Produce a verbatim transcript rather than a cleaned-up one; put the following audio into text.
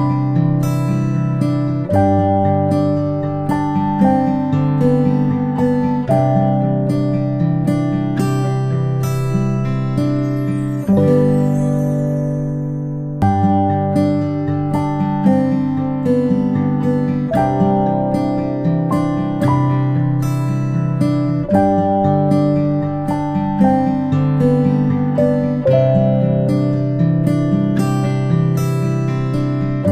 (no speech)